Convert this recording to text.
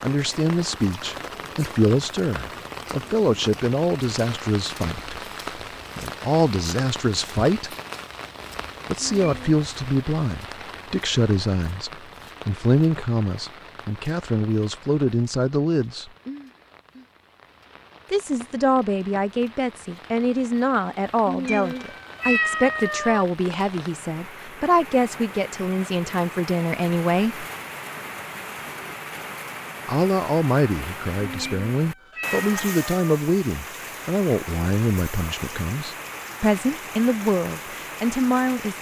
understand the speech, and feel a stir of fellowship in all disastrous fight. All disastrous fight? Let's see how it feels to be blind. Dick shut his eyes, and flaming commas and Catherine wheels floated inside the lids. This is the doll baby I gave Betsy, and it is not at all delicate. I expect the trail will be heavy, he said, but I guess we'd get to Lindsay in time for dinner anyway. Allah Almighty, he cried despairingly, help me through the time of waiting, and I won't whine when my punishment comes. Present in the world, and tomorrow is